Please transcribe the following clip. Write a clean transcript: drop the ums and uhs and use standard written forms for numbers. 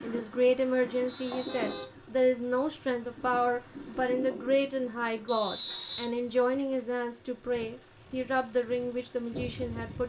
In this great emergency, he said, there is no strength or power but in the great and high God. And in joining his hands to pray, he rubbed the ring which the magician had put